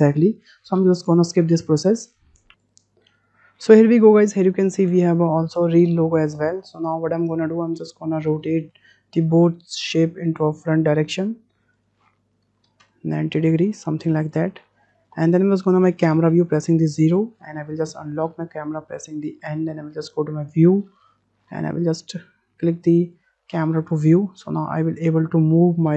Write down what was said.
exactly. So I'm just gonna skip this process. So here we go guys, here you can see we have also reel logo as well. So now what I'm gonna do, I'm just gonna rotate the board shape into a front direction, 90 degrees, something like that. And then I'm just gonna my camera view pressing the 0, and I will just unlock my camera pressing the N, and I will just go to my view and I will just click the camera to view. So now I will able to move my